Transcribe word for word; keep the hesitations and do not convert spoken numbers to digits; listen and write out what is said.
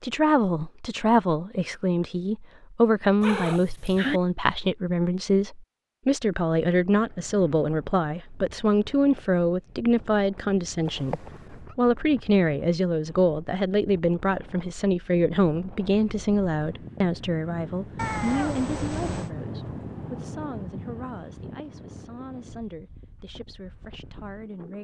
To travel, to travel, exclaimed he, overcome by most painful and passionate remembrances. Mister Polly uttered not a syllable in reply, but swung to and fro with dignified condescension, while a pretty canary, as yellow as gold, that had lately been brought from his sunny fragrant home, began to sing aloud, announced her arrival. New and busy life arose. With songs and hurrahs, the ice was sawn asunder, the ships were fresh tarred and